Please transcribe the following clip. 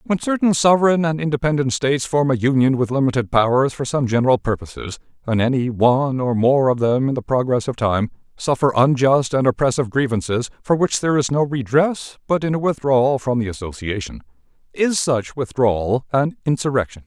When certain sovereign and independent states form a union with limited powers for some general purposes, and any one or more of them in the progress of time suffer unjust and oppressive grievances for which there is no redress but in a withdrawal from the association, is such withdrawal an insurrection?